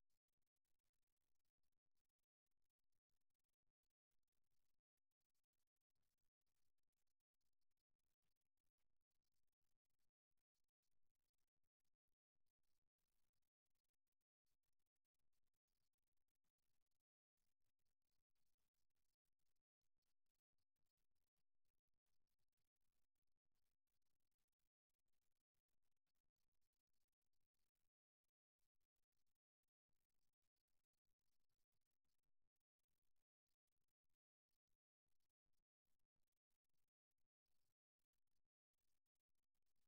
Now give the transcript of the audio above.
(no speech)